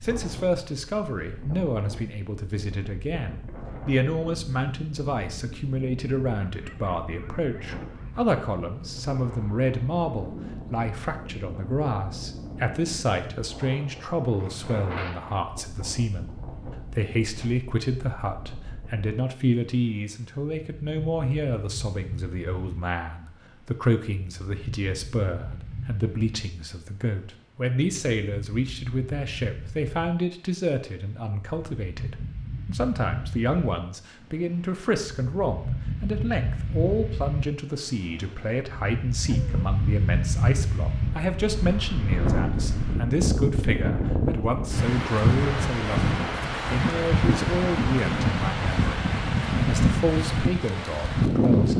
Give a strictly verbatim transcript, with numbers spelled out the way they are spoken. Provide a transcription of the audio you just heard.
Since its first discovery, no one has been able to visit it again. The enormous mountains of ice accumulated around it bar the approach. Other columns, some of them red marble, lie fractured on the grass. At this sight a strange trouble swelled in the hearts of the seamen. They hastily quitted the hut, and did not feel at ease until they could no more hear the sobbings of the old man, the croakings of the hideous bird, and the bleatings of the goat. When these sailors reached it with their ship, they found it deserted and uncultivated. Sometimes the young ones begin to frisk and romp, and at length all plunge into the sea to play at hide-and-seek among the immense ice block. I have just mentioned Niels Andersen, and this good figure, at once so droll and so lovely, emerges all weird in my memory, as the false pagan god dwells